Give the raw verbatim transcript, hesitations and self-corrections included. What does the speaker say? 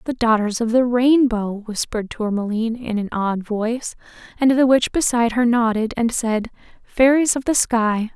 "The Daughters of the Rainbow," whispered Tourmaline in an odd voice, and the witch beside her nodded and said, "Fairies of the sky,